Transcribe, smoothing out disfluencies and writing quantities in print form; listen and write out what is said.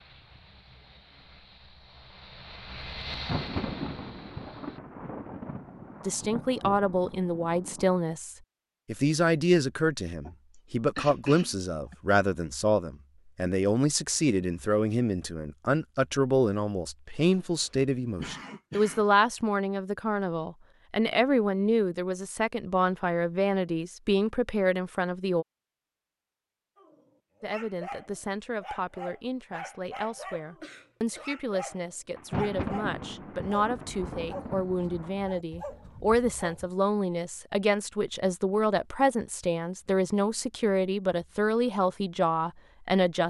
Distinctly audible in the wide stillness. If these ideas occurred to him, he but caught glimpses of, rather than saw them, and they only succeeded in throwing him into an unutterable and almost painful state of emotion. It was the last morning of the carnival, and everyone knew there was a second bonfire of vanities being prepared in front of the old. It was evident that the center of popular interest lay elsewhere. Unscrupulousness gets rid of much, but not of toothache or wounded vanity, or the sense of loneliness, against which, as the world at present stands, there is no security but a thoroughly healthy jaw and a just